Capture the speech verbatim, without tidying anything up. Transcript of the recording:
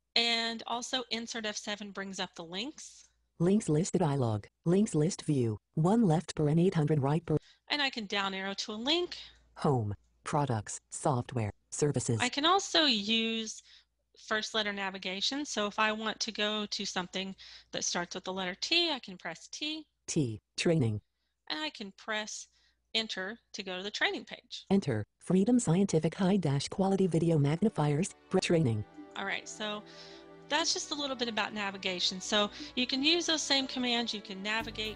And also insert F seven brings up the links. Links list dialog. Links list view. One left per and eight hundred right per. And I can down arrow to a link. Home, products, software, services. I can also use first letter navigation. So if I want to go to something that starts with the letter T, I can press T. T, training. And I can press enter to go to the training page. Enter, Freedom Scientific High Dash Quality Video Magnifiers, training. All right, so that's just a little bit about navigation. So you can use those same commands. You can navigate